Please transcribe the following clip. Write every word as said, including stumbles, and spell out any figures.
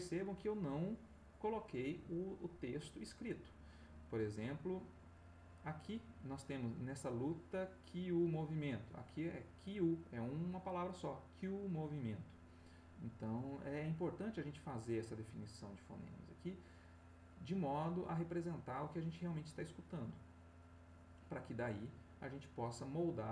Percebam que eu não coloquei o, o texto escrito. Por exemplo, aqui nós temos nessa luta que o movimento. Aqui é que o, é uma palavra só, que o movimento. Então é importante a gente fazer essa definição de fonemas aqui, de modo a representar o que a gente realmente está escutando, para que daí a gente possa moldar